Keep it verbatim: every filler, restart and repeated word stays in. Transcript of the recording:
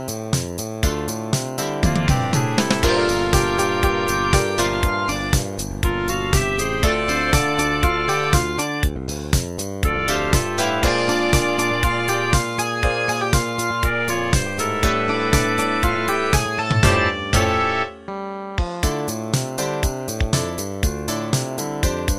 (no speech)